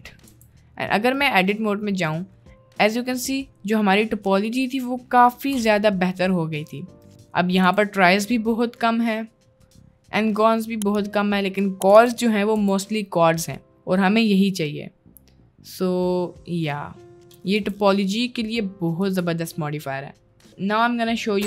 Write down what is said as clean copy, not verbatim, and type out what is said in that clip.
अगर मैं edit mode में जाऊँ, एज यू कैन सी जो हमारी टोपोलॉजी थी वो काफ़ी ज़्यादा बेहतर हो गई थी। अब यहाँ पर ट्राइज भी बहुत कम है एंड गॉन्स भी बहुत कम है, लेकिन कॉर्ड्स जो हैं वो मोस्टली कॉर्ड्स हैं और हमें यही चाहिए। सो या ये टोपोलॉजी के लिए बहुत ज़बरदस्त मॉडिफायर है। Now I am gonna show you